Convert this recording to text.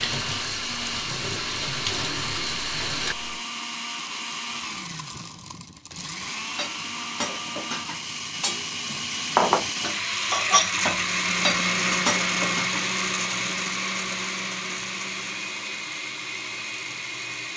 (no speech)